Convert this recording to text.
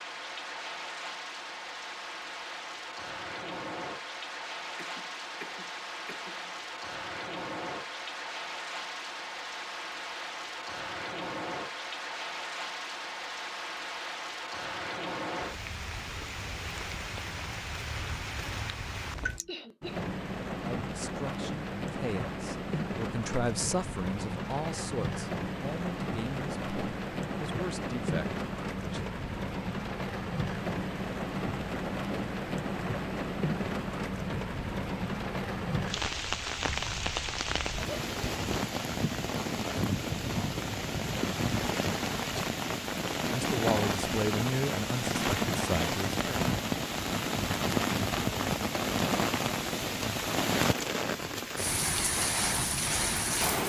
Destruction and chaos will contrive sufferings of all sorts, only to gain his worst defect. Mr. Waller displayed a new and unsuspected side to his friend.